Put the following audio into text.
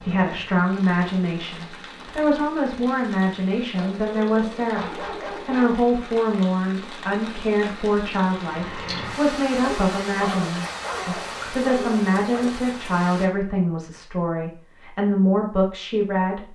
He had a strong imagination. There was almost more imagination than there was Sarah, and her whole forlorn, uncared-for child life was made up of imagining. To this imaginative child everything was a story, and the more books she read,